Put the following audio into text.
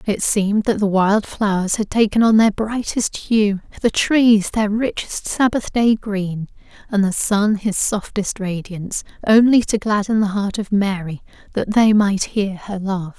It seemed that the wildflowers had taken on their brightest hue, the trees their richest Sabbath-day green, and the sun his softest radiance, only to gladden the heart of Mary, that they might hear her laugh.